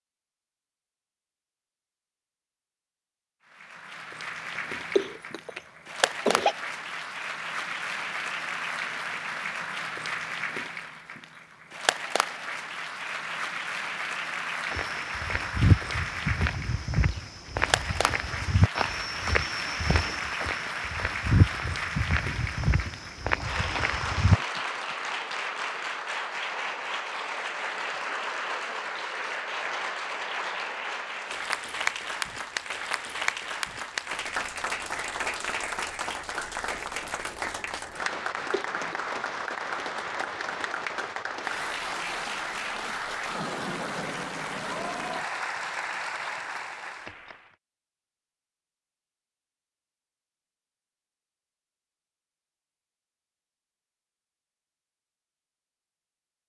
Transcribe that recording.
(no speech)